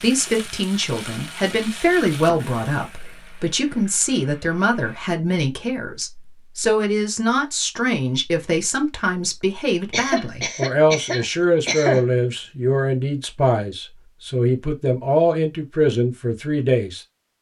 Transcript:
These 15 children had been fairly well brought up, but you can see that their mother had many cares. So it is not strange if they sometimes behaved badly. Or else, as sure as Pharaoh lives, you are indeed spies. So he put them all into prison for 3 days.